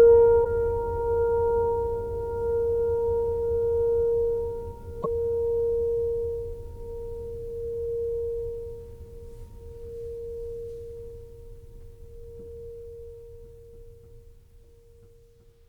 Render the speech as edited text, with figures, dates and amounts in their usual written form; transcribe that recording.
(no speech)